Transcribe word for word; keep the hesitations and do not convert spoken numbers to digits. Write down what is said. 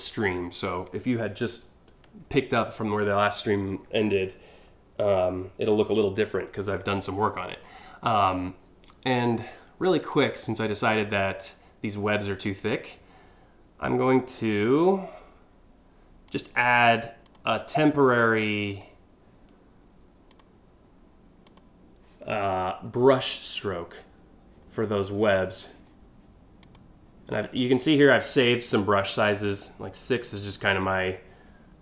stream. So if you had just picked up from where the last stream ended, um, it'll look a little different because I've done some work on it. Um, and really quick, since I decided that these webs are too thick, I'm going to just add a temporary uh, brush stroke for those webs. And I've, you can see here I've saved some brush sizes. Like six is just kind of my